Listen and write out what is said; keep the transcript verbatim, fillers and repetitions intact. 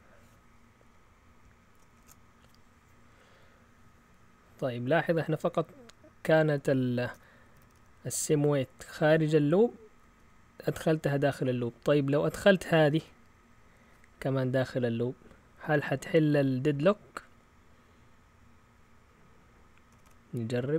طيب لاحظ احنا فقط كانت السيم ويت خارج اللوب ادخلتها داخل اللوب. طيب لو ادخلت هذه كمان داخل اللوب هل حتحل الديدلوك؟ نجرب.